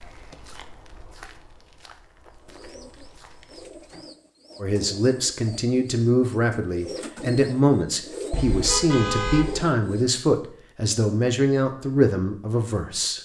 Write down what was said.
For his lips continued to move rapidly, and at moments he was seen to beat time with his foot, as though measuring out the rhythm of a verse.